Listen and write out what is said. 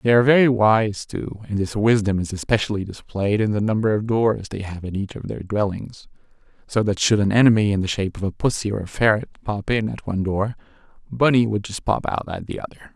They are very wise too, and this wisdom is especially displayed in the number of doors they have in each of their dwellings, so that should an enemy in the shape of a pussy or a ferret pop in at one door, Bunny would just pop out at the other.